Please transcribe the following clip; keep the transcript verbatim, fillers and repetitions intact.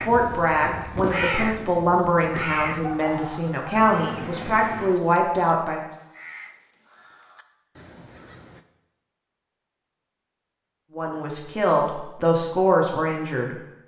Fort Bragg, one of the principal lumbering towns in Mendocino County, was practically wiped out by one was killed, though scores were injured.